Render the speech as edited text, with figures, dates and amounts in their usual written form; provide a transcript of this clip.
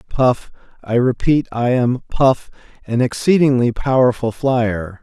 Puff. I repeat, I am Puff, an exceedingly powerful flyer.